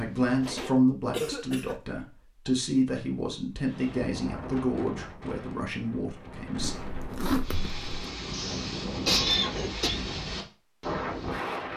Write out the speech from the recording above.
I glanced from the blacks to the doctor to see that he was intently gazing up the gorge where the rushing water came.